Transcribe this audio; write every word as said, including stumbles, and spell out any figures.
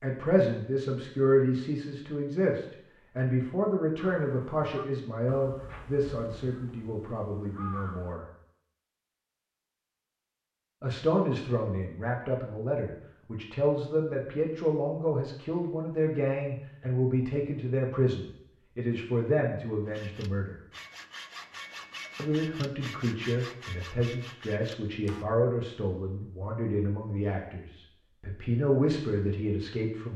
At present, this obscurity ceases to exist, and before the return of the Pasha Ismail, this uncertainty will probably be no more. A stone is thrown in, wrapped up in a letter, which tells them that Pietro Longo has killed one of their gang and will be taken to their prison. It is for them to avenge the murder. Another hunted creature in a peasant's dress which he had borrowed or stolen wandered in among the actors. Peppino whispered that he had escaped from